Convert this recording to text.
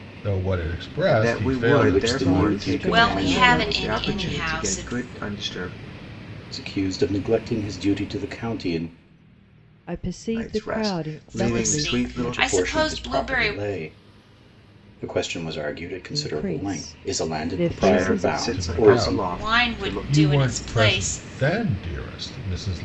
know what it expressed. That we would, therefore, take well, we haven't any in-house. To get good undisturbed. He's accused of neglecting his duty to the county and I perceive the crowd I suppose Blueberry. The question was argued at considerable length. Is a landed proprietor bound, or is he? Wine would do in its place. Then, dearest Mrs.